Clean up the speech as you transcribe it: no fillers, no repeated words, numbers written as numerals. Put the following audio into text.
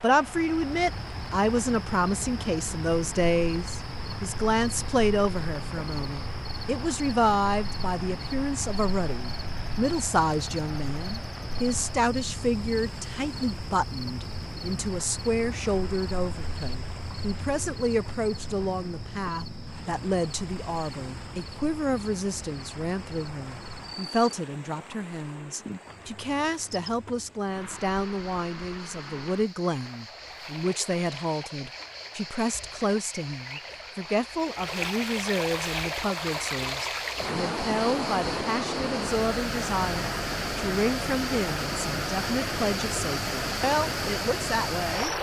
But I'm free to admit, I wasn't a promising case in those days. His glance played over her for a moment. It was revived by the appearance of a ruddy, middle-sized young man, his stoutish figure tightly buttoned into a square-shouldered overcoat, who presently approached along the path that led to the arbor. A quiver of resistance ran through her. He felt it and dropped her hands to cast a helpless glance down the windings of the wooded glen in which they had halted. She pressed close to him, forgetful of her new reserves and repugnances, and impelled by the passionate, absorbing desire to wring from him some definite pledge of safety. Well, it looks that way.